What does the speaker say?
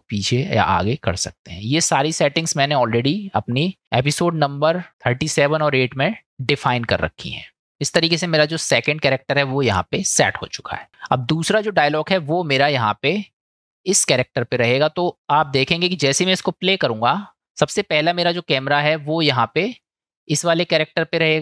पीछे या आगे कर सकते हैं। ये सारी सेटिंग्स मैंने ऑलरेडी अपनी एपिसोड नंबर 37 और 8 में डिफाइन कर रखी हैं। इस तरीके से मेरा जो सेकंड कैरेक्टर है वो यहाँ पे सेट हो चुका है। अब दूसरा जो डायलॉग है वो मेरा यहाँ पे इस कैरेक्टर पे रहेगा। तो आप देखेंगे कि जैसे मैं इसको प्ले करूँगा, सबसे पहला मेरा जो कैमरा है वो यहाँ पे इस वाले कैरेक्टर पे रहेगा।